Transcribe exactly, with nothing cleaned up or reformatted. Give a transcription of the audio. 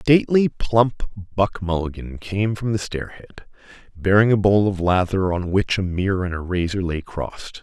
Stately, plump Buck Mulligan came from the stairhead, bearing a bowl of lather on which a mirror and a razor lay crossed.